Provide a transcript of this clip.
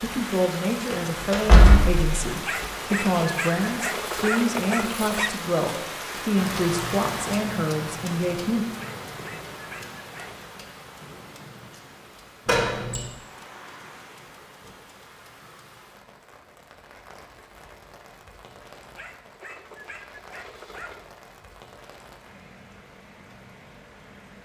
It controls nature as a federal agency. It caused grass, trees, and crops to grow. He increased flocks and herds and gave meat.